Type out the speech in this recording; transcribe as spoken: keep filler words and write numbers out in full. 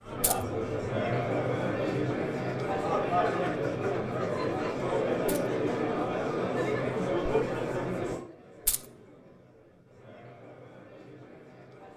(no speech)